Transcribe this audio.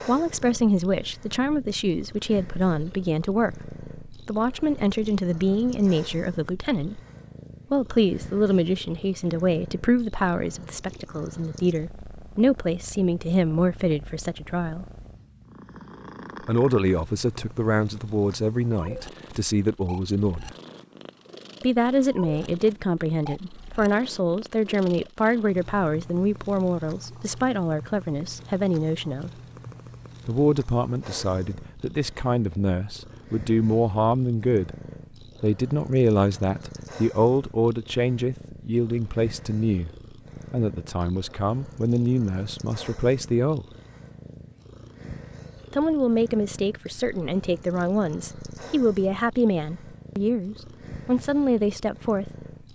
While expressing his wish, the charm of the shoes which he had put on began to work. The watchman entered into the being and nature of the lieutenant. Well pleased, the little magician hastened away to prove the powers of the spectacles in the theater, no place seeming to him more fitted for such a trial. An orderly officer took the rounds of the wards every night to see that all was in order. Be that as it may, it did comprehend it, for in our souls there germinate far greater powers than we poor mortals, despite all our cleverness, have any notion of. The War Department decided that this kind of nurse would do more harm than good. They did not realize that the old order changeth, yielding place to new, and that the time was come when the new nurse must replace the old. Someone will make a mistake for certain and take the wrong ones. He will be a happy man for years, when suddenly they step forth,